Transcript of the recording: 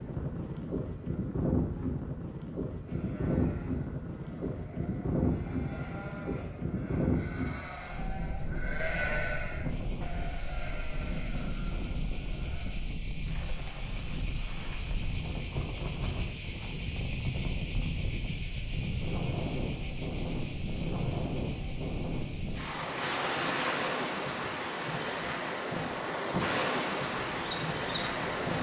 (no speech)